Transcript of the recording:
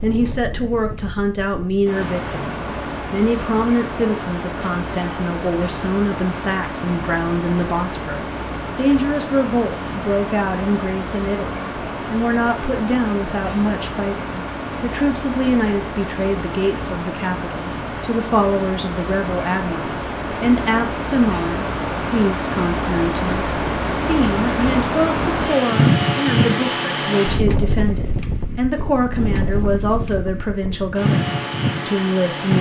and he set to work to hunt out meaner victims. Many prominent citizens of Constantinople were sewn up in sacks and drowned in the Bosphorus. Dangerous revolts broke out in Greece and Italy, and were not put down without much fighting. The troops of Leonidas betrayed the gates of the capital to the followers of the rebel admiral, and Apsimarus seized Constantinople. Theme meant both the corps and the district which it defended, and the corps commander was also the provincial governor, to enlist in the